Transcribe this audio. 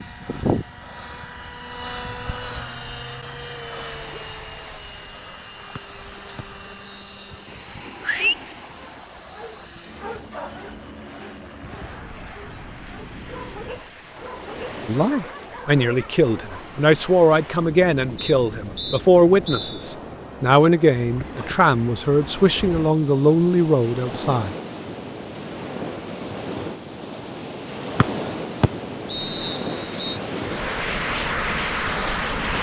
Alive. I nearly killed him, and I swore I'd come again and kill him, before witnesses. Now and again, a tram was heard swishing along the lonely road outside.